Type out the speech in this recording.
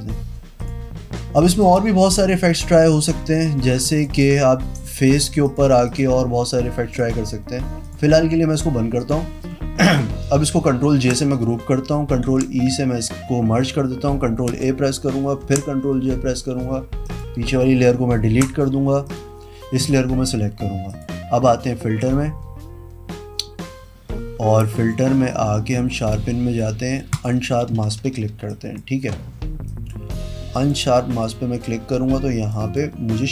अब इसमें और भी बहुत सारे इफेक्ट्स ट्राई हो सकते हैं, जैसे कि आप फेस के ऊपर आके और बहुत सारे इफेक्ट्स ट्राई कर सकते हैं। फिलहाल के लिए मैं इसको बंद करता हूँ। अब इसको कंट्रोल जे से मैं ग्रुप करता हूँ, कंट्रोल ई से मैं इसको मर्ज कर देता हूँ, कंट्रोल ए प्रेस करूँगा, फिर कंट्रोल जे प्रेस करूँगा, पीछे वाली लेयर को मैं डिलीट कर दूँगा, इस लेयर को मैं सिलेक्ट करूँगा। अब आते हैं फ़िल्टर में, और फिल्टर में आके हम शार्पन में जाते हैं, अनशार्प मास्क पे क्लिक करते हैं। ठीक है, अनशार्प मास्क पे मैं क्लिक करूँगा तो यहाँ पे मुझे